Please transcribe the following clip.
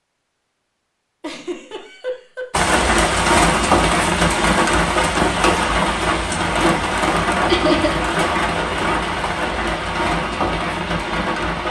(no speech)